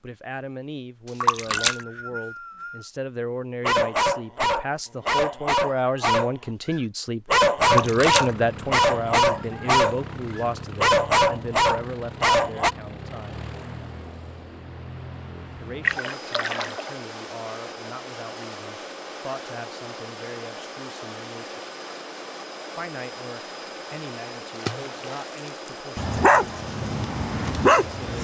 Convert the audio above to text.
But if Adam and Eve, when they were alone in the world, instead of their ordinary night's sleep, had passed the whole 24 hours in one continued sleep, the duration of that 24 hours had been irrevocably lost to them and been forever left out of their account of time. Duration, time, and eternity are, not without reason, thought to have something very abstruse in their nature. Finite or any magnitude holds not any proportion to reason.